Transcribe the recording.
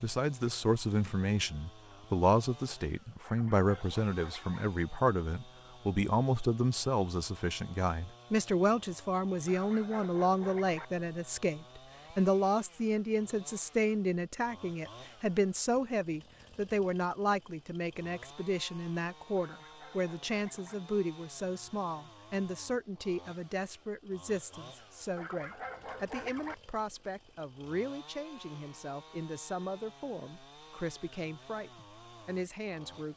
Besides this source of information, the laws of the state, framed by representatives from every part of it, will be almost of themselves a sufficient guide. Mr. Welch's farm was the only one along the lake that had escaped, and the loss the Indians had sustained in attacking it had been so heavy that they were not likely to make an expedition in that quarter, where the chances of booty were so small and the certainty of a desperate resistance so great. At the imminent prospect of really changing himself into some other form, Chris became frightened, and his hands grew